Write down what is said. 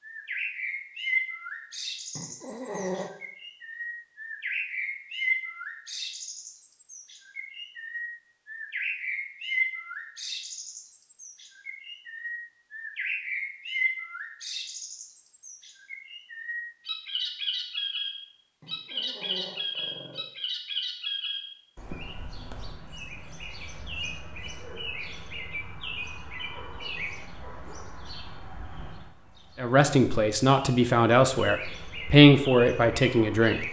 A resting place not to be found elsewhere, paying for it by taking a drink.